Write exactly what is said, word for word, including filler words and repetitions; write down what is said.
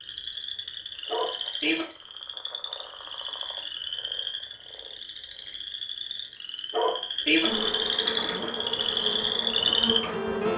Demon. Demon.